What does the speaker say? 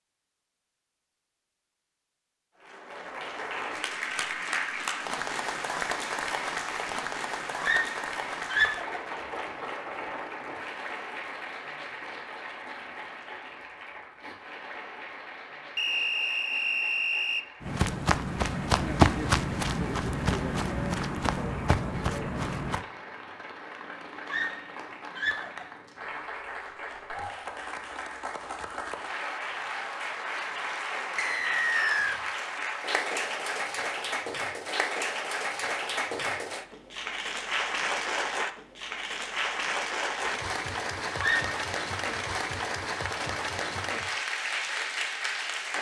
(no speech)